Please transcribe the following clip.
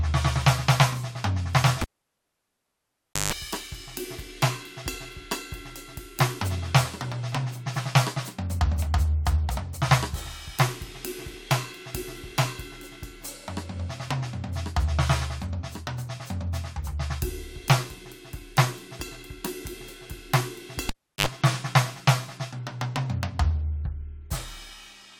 (no speech)